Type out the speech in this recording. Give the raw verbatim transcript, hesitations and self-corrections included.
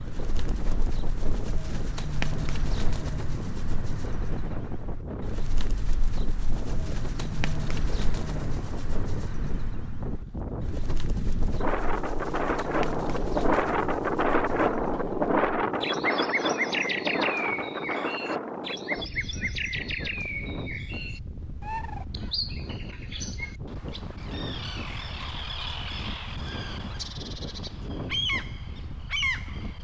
(no speech)